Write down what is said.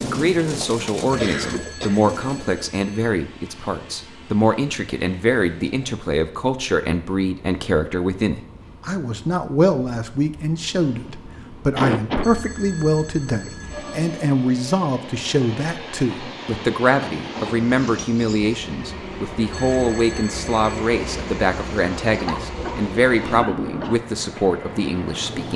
greater the social organism, the more complex and varied its parts, the more intricate and varied the interplay of culture and breed and character within it. I was not well last week and showed it, but I am perfectly well today and am resolved to show that too. With the gravity of remembered humiliations, with the whole awakened Slav race at the back of her antagonist, and very probably with the support of the English-speaking